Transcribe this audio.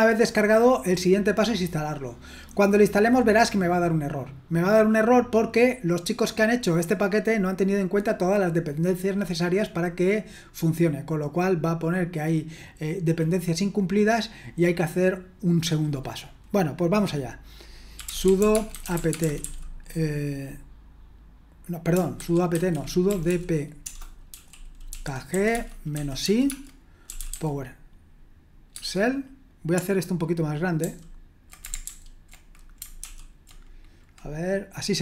Una vez descargado, el siguiente paso es instalarlo. Cuando lo instalemos verás que me va a dar un error. Me va a dar un error porque los chicos que han hecho este paquete no han tenido en cuenta todas las dependencias necesarias para que funcione, con lo cual va a poner que hay dependencias incumplidas y hay que hacer un segundo paso. Bueno, pues vamos allá. Sudo apt sudo dpkg-i PowerShell. Voy a hacer esto un poquito más grande. A ver, así se